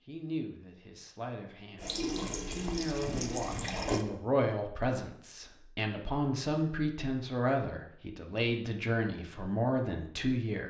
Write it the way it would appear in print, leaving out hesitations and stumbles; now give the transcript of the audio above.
He knew that his sleight of hand was too narrowly watched in the royal presence, and upon some pretence or other he delayed the journey for more than 2 years.